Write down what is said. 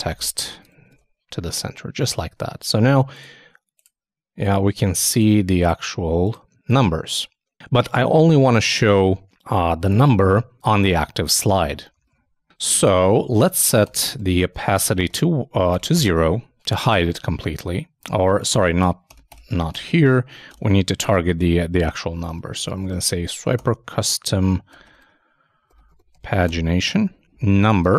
text to the center, just like that. So now, yeah, we can see the actual numbers. But I only want to show the number on the active slide. So let's set the opacity to 0 to hide it completely. Or sorry, not here. We need to target the actual number. So I'm going to say Swiper custom pagination number.